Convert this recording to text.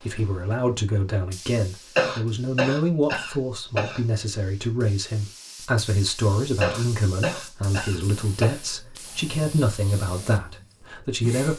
If he were allowed to go down again, there was no knowing what force might be necessary to raise him. As for his stories about Inkerman and his little debts, she cared nothing about that. That she had ever